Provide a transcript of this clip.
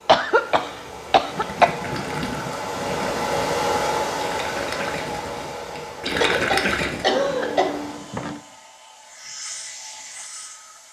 (no speech)